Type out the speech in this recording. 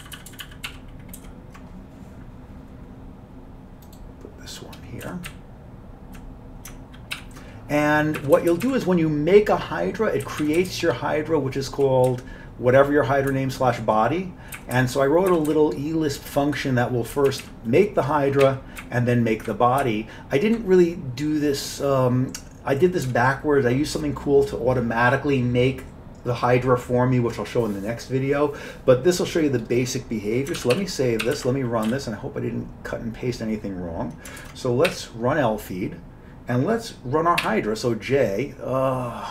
Put this one here. And what you'll do is when you make a Hydra, it creates your Hydra, which is called whatever your Hydra name / body. And so I wrote a little eLisp function that will first make the Hydra and then make the body. I didn't really do this, I did this backwards. I used something cool to automatically make the Hydra for me, which I'll show in the next video. But this will show you the basic behavior. So let me save this, let me run this, and I hope I didn't cut and paste anything wrong. So let's run lfeed, and let's run our Hydra. So J,